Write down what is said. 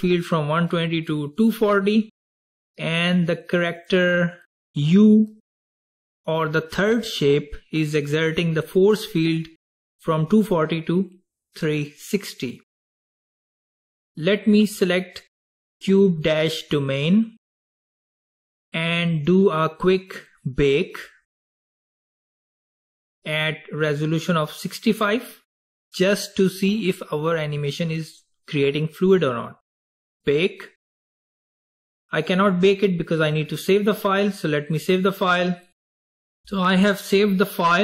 field from 120 to 240, and the character U or the third shape is exerting the force field from 240 to 360. Let me select cube dash domain and do a quick bake at resolution of 65 just to see if our animation is creating fluid or not. Bake. I cannot bake it because I need to save the file, so let me save the file. So I have saved the file.